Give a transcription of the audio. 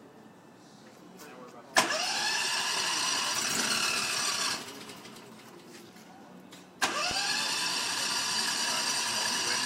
(no speech)